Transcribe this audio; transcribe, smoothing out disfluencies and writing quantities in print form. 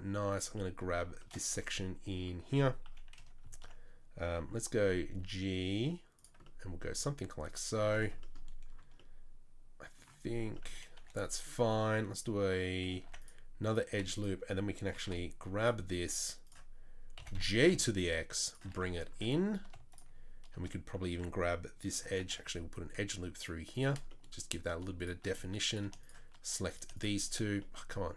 nice. I'm going to grab this section in here. Let's go G, and we'll go something like so. I think that's fine. Let's do another edge loop, and then we can actually grab this J to the X, bring it in, and we could probably even grab this edge. Actually, we'll put an edge loop through here, just give that a little bit of definition. Select these two. Oh, come on,